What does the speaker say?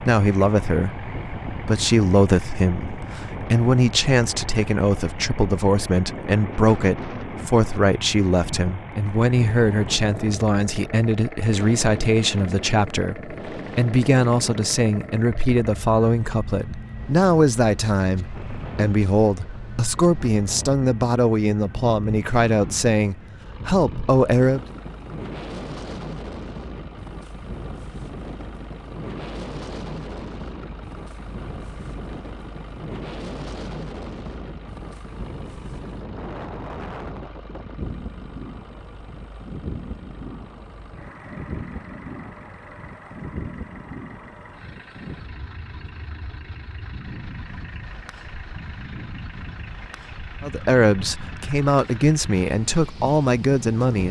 Now he loveth her, but she loatheth him. And when he chanced to take an oath of triple divorcement, and broke it, forthright she left him. And when he heard her chant these lines, he ended his recitation of the chapter, and began also to sing, and repeated the following couplet. Now is thy time. And behold, a scorpion stung the Badawi in the palm, and he cried out, saying, Help, O Arab! The Arabs came out against me and took all my goods and money.